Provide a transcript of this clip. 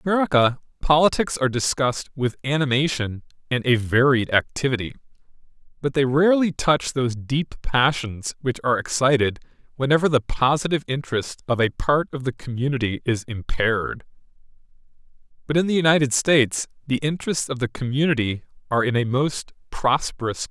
America, politics are discussed with animation and a varied activity, but they rarely touch those deep passions which are excited whenever the positive interest of a part of the community is impaired. But in the United States, the interests of the community are in a most prosperous